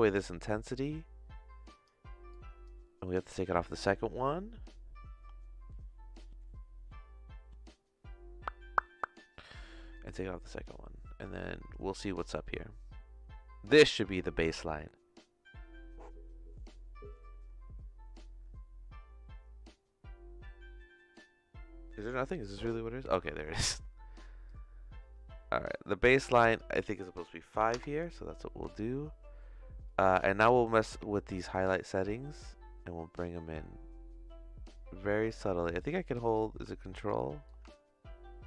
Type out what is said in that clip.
away this intensity. And we have to take it off the second one. And take it off the second one. And then we'll see what's up here. This should be the baseline. Is there nothing? Is this really what it is? Okay, there it is. Alright, the baseline I think is supposed to be 5 here, so that's what we'll do. And now we'll mess with these highlight settings and we'll bring them in very subtly. I think I can hold, is it control?